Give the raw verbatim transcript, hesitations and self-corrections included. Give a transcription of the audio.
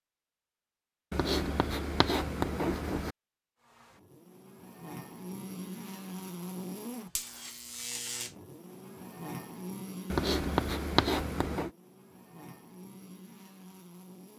(no speech)